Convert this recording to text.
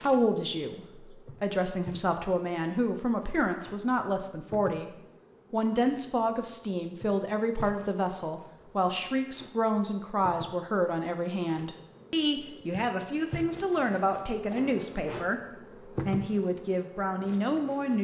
How old is you?" addressing himself to a man who, from appearance, was not less than 40. One dense fog of steam filled every part of the vessel, while shrieks, groans, and cries were heard on every hand. "You have a few things to learn about taking a newspaper," and he would give Brownie no more news.